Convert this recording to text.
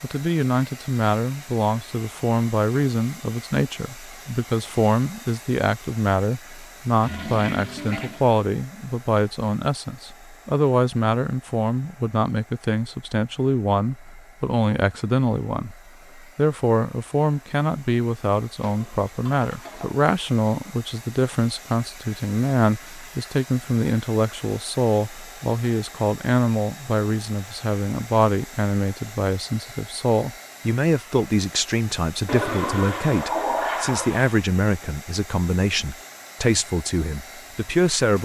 But to be united to matter belongs to the form by reason of its nature, because form is the act of matter, not by an accidental quality, but by its own essence. Otherwise matter and form would not make a thing substantially one, but only accidentally one. Therefore, a form cannot be without its own proper matter. But rational, which is the difference constituting man, is taken from the intellectual soul, while he is called animal by reason of his having a body animated by a sensitive soul. You may have thought these extreme types are difficult to locate, since the average American is a combination, tasteful to him. The pure cerebral